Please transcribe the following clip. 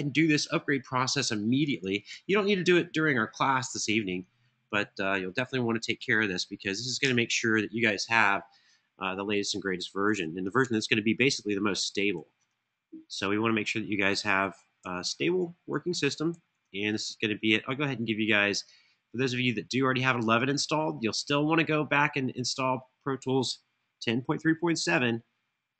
and do this upgrade process immediately. You don't need to do it during our class this evening, but you'll definitely want to take care of this because this is going to make sure that you guys have the latest and greatest version, and the version that's going to be basically the most stable. So we want to make sure that you guys have a stable working system, and this is going to be it. I'll go ahead and give you guys, for those of you that do already have 11 installed, you'll still want to go back and install Pro Tools 10.3.7,